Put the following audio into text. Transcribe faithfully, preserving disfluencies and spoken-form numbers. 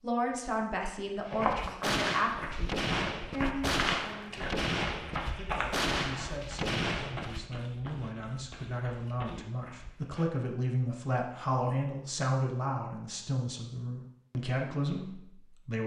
Lawrence found Bessie in the orchard with the apple tree. He said something that he knew my nuns could not have amounted to much. The click of it leaving the flat, hollow handle sounded loud in the stillness of the room. The cataclysm?